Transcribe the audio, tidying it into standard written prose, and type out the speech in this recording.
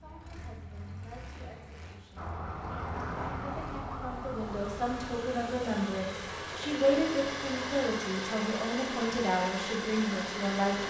Softer headwinds led to execution. Looking out from the window some token of remembrance, she waited with tranquillity till her own appointed hour should bring her to a light